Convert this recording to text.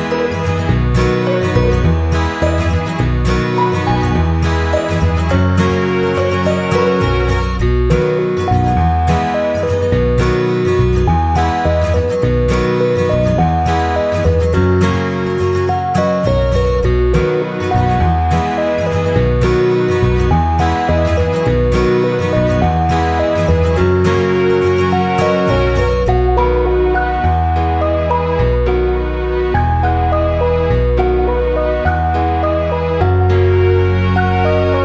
(no speech)